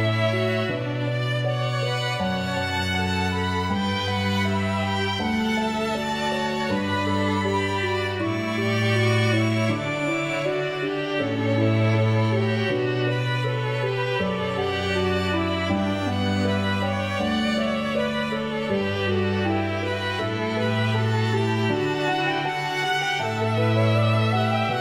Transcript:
(no speech)